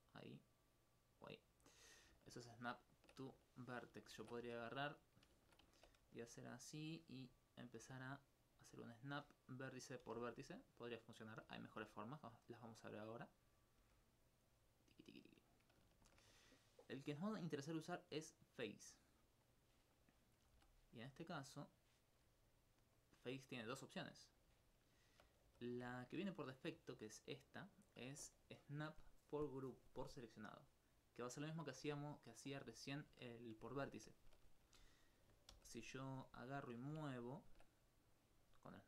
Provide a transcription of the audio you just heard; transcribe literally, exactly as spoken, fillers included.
Ahí. O ahí. Eso es snap to vertex. Yo podría agarrar y hacer así y empezar a hacer un snap vértice por vértice. Podría funcionar. Hay mejores formas. Las vamos a ver ahora. Tiki, tiki, tiki. El que nos va a interesar usar es face. Y en este caso, face tiene dos opciones. La que viene por defecto, que es esta, es snap por group, por seleccionado. Que va a ser lo mismo que hacíamos, que hacía recién el por vértice. Si yo agarro y muevo con el